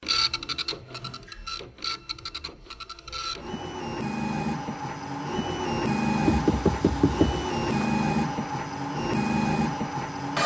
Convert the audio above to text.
(no speech)